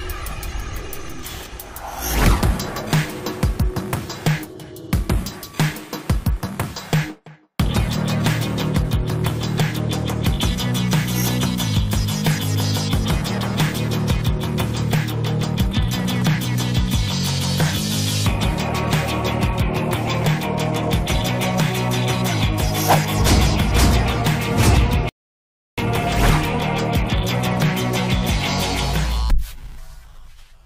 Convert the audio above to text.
(no speech)